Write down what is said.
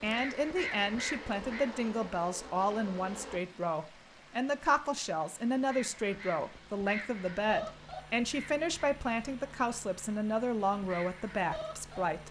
And in the end, she planted the dingle bells all in one straight row, and the cockle shells in another straight row, the length of the bed. And she finished by planting the cowslips in another long row at the back, bright